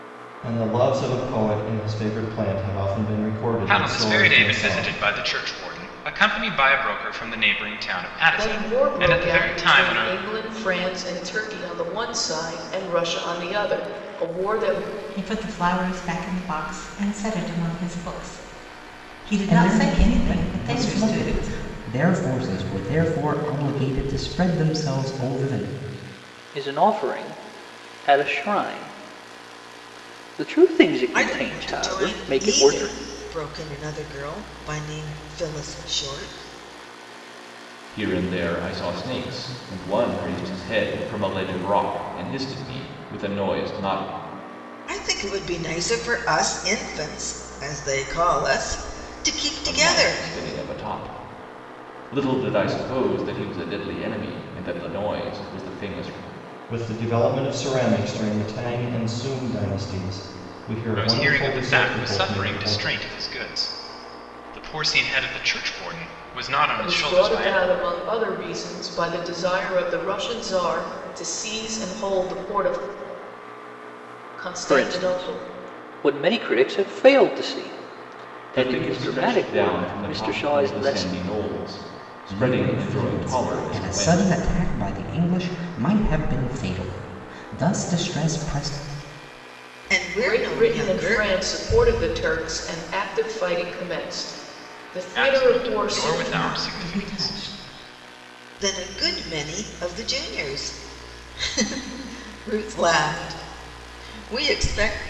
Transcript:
And the loves of a poet and his favorite plant have often been recorded. Hallam is very day visited by the church warden, accompanied by a broker from the neighboring town of Addison. And at the very time when England, France, and Turkey on the one side and Russia on the other, a war that... He put the flowers back in the box and set it among his books. He did not say anything, but they understood. Their forces were therefore obligated to spread themselves over the land. Is an offering at a shrine. The true things it contains, however, make it worth it. Broke in another girl by name Phyllis Short. Here and there I saw snakes, and one raised his head from a leaded rock and hissed at me with a noise not... I think it would be nicer for us infants, as they call us, to keep together. Spinning up atop. Little did I suppose that he was a deadly enemy, and that the noise was the famous one. With the development of ceramics during the Tang and Sung dynasties, we hear I was hearing of the fact of the suffering distraint of his goods. The porcine head of the church warden was not on his shoulders by anyone. It was brought about, among other reasons, by the desire of the Russian Tsar to seize and hold the port of Constantinople. What many critics have failed to see, that in his dramatic work, Mr. Shaw is less spreading and growing taller, and a sudden attack by the English might have been fatal. Thus distress pressed. And Great Britain and France supported the Turks, and active fighting commenced. The theater of war soon without significance. Then a good many of the juniors. Ruth laughed. We expect